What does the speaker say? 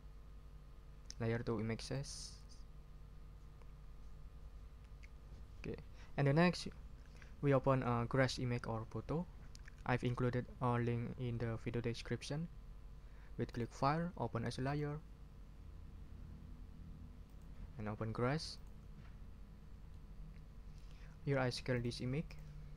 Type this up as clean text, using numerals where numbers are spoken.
layer 2 images. Okay, and the next we open a grass image or photo. I've included a link in the video description. We click File, open as a layer, and open grass. Here I scale this image